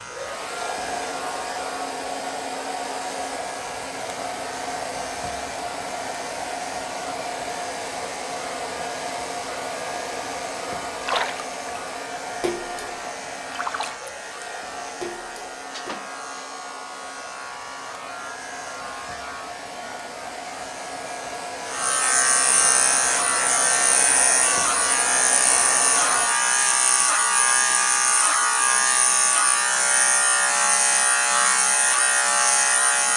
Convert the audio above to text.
(no speech)